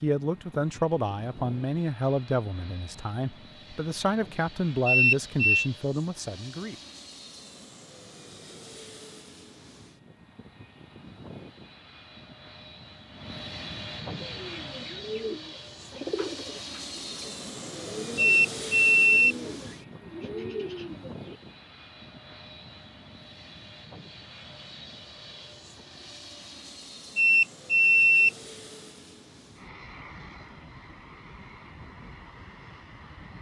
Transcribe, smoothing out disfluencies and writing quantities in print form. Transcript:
He had looked with untroubled eye upon many a hell of devilment in his time, but the sight of Captain Blood in this condition filled him with sudden grief.